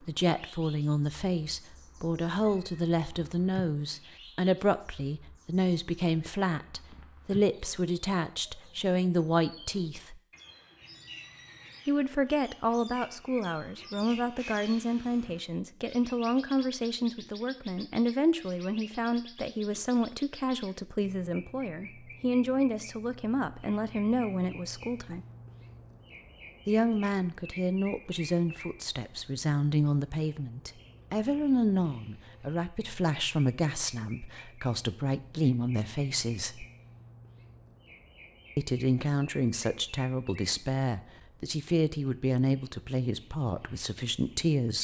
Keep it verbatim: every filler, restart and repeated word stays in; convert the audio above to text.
The jet falling on the face bored a hole to the left of the nose, and abruptly the nose became flat. The lips were detached, showing the white teeth. He would forget all about school hours, roam about the gardens and plantations, get into long conversations with the workmen, and eventually, when he found that he was somewhat too casual to please his employer, he enjoined us to look him up and let him know when it was school time. The young man could hear naught but his own footsteps resounding on the pavement. Ever and anon, a rapid flash from a gas lamp cast a bright gleam on their faces. He hated encountering such terrible despair that he feared he would be unable to play his part with sufficient tears.